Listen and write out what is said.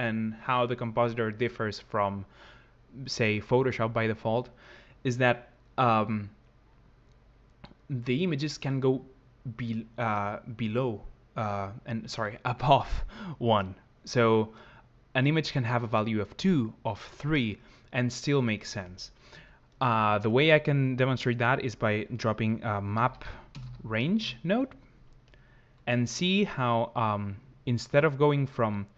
and how the compositor differs from, say, Photoshop by default is that the images can go above 1. So an image can have a value of 2, of 3, and still make sense. The way I can demonstrate that is by dropping a map range node and see how instead of going from